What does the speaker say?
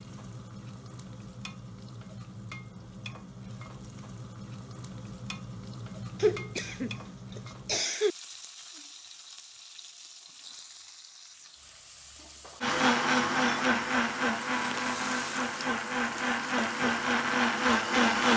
(no speech)